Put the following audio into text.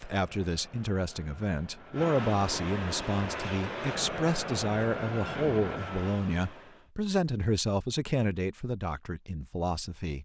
After this interesting event, Laura Bassi, in response to the expressed desire of the whole of Bologna, presented herself as a candidate for the doctorate in philosophy.